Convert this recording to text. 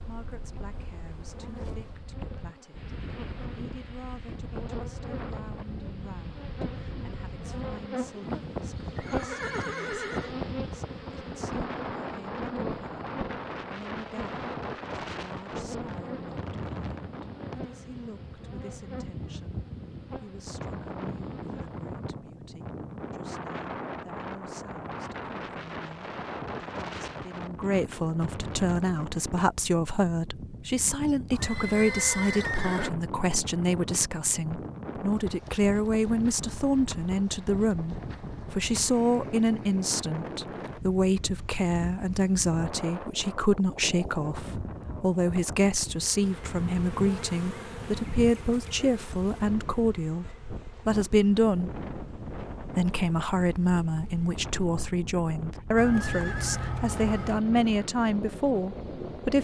Margaret's black hair was too thick to be plaited. It needed rather to be twisted round and round, and have its fine silkiness compressed into massive curls that encircled her head like a crown, and then were gathered with a large spiral knot behind. And as he looked with this intention, he was struck anew with her great beauty. Just now there were no sounds to come from the room. Perhaps been ungrateful enough to turn out, as perhaps you have heard. She silently took a very decided part in the question they were discussing, nor did it clear away when Mr. Thornton entered the room, for she saw in an instant the weight of care and anxiety which he could not shake off, although his guest received from him a greeting that appeared both cheerful and cordial. "That has been done." Then came a hurried murmur in which 2 or 3 joined, their own throats, as they had done many a time before. But if